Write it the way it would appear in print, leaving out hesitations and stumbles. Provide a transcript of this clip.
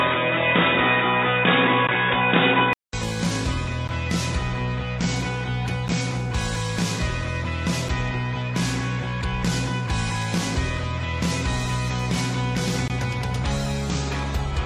(no speech)